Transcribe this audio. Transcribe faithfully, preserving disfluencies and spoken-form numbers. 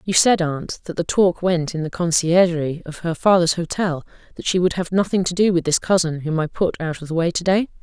You said, Aunt, that the talk went in the conciergerie of her father's hotel that she would have nothing to do with this cousin whom I put out of the way today?